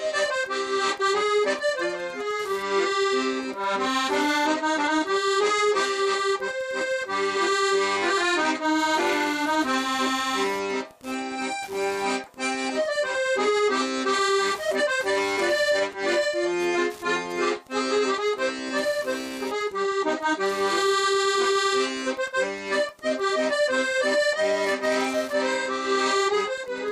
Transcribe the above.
(no speech)